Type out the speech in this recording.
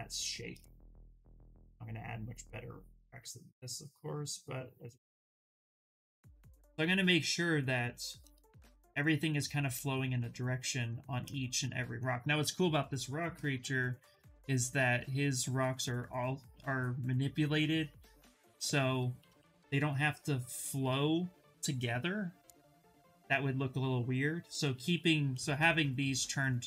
that shape. I'm going to add much better effects than this, of course, but so I'm going to make sure that everything is kind of flowing in a direction on each and every rock. Now, what's cool about this rock creature is that his rocks are manipulated, so they don't have to flow together. That would look a little weird. So having these turned